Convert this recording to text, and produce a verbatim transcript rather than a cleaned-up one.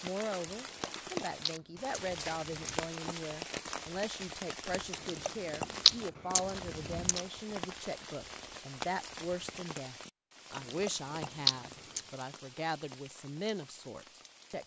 Moreover, come back, Binky. That red dot isn't going anywhere. Unless you take precious good care, you will fall under the damnation of the checkbook, and that's worse than death. I wish I had, but I forgathered with some men of sorts. Check